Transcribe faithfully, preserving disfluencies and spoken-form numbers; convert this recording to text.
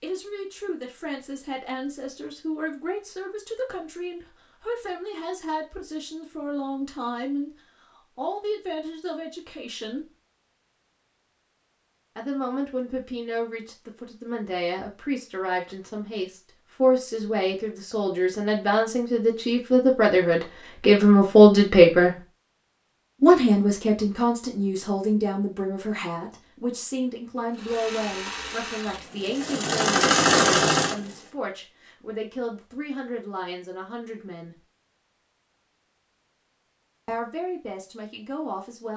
It is really true that Frances had ancestors who were of great service to the country, and her family has had positions for a long time, and all the advantages of education." At the moment when Peppino reached the foot of the mantea, a priest arrived in some haste, forced his way through the soldiers, and advancing to the chief of the brotherhood, gave him a folded paper. One hand was kept in constant use holding down the brim of her hat, which seemed inclined to blow away. Recollect the ancient Romans and the sporch, where they killed three hundred lions and a hundred men. Our very best to make it go off as well